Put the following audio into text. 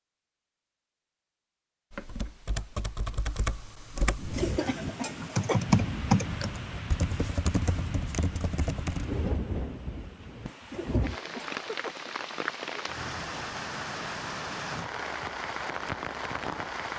(no speech)